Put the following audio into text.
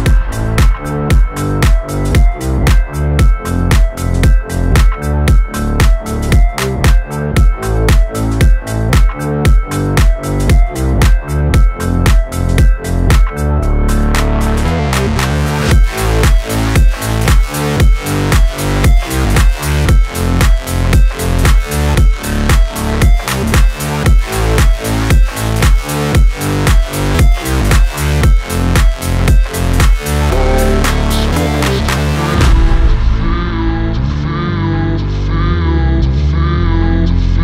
(no speech)